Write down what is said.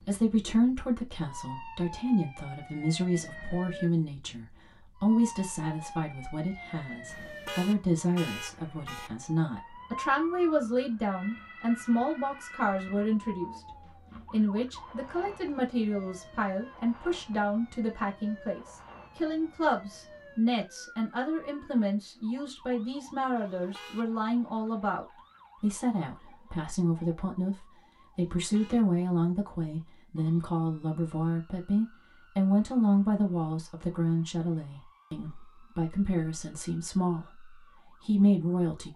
As they returned toward the castle, D'Artagnan thought of the miseries of poor human nature, always dissatisfied with what it has, ever desirous of what it has not. A tramway was laid down, and small box cars were introduced, in which the collected material was piled and pushed down to the packing place. Killing clubs, nets, and other implements used by these marauders were lying all about. They set out, passing over the Pont Neuf. They pursued their way along the quay, then called l'Abreuvoir Pepin, and went along by the walls of the Grand Châtelet. By comparison, seemed small. He made royalty